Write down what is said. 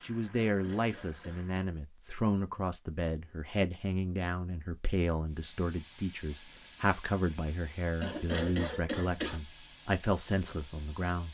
She was there, lifeless and inanimate, thrown across the bed, her head hanging down and her pale and distorted features half covered by her hair de la Rive's recollection. I fell senseless on the ground.